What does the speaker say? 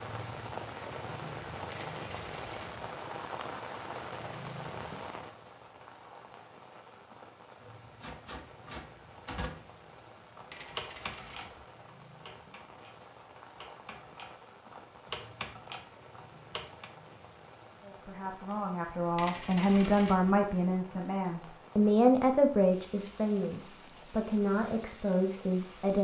Perhaps wrong after all, and Henry Dunbar might be an innocent man. The man at the bridge is friendly, but cannot expose his identity.